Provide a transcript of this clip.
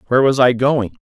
Where was I going?